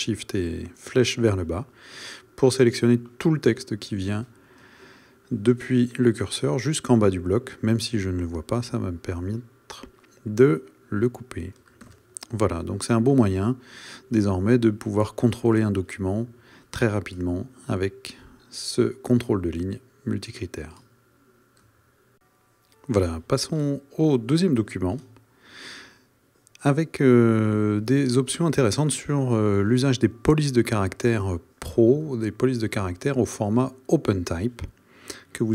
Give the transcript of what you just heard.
Shift et flèche vers le bas, pour sélectionner tout le texte qui vient depuis le curseur jusqu'en bas du bloc. Même si je ne le vois pas, ça va me permettre de le couper. Voilà, donc c'est un bon moyen désormais de pouvoir contrôler un document très rapidement avec ce contrôle de ligne multicritère. Voilà, passons au deuxième document avec des options intéressantes sur l'usage des polices de caractères pro, des polices de caractères au format OpenType que vous